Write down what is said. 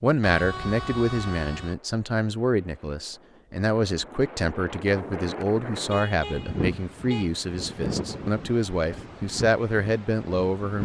One matter connected with his management sometimes worried Nicholas, and that was his quick temper together with his old hussar habit of making free use of his fists. Went up to his wife, who sat with her head bent low over her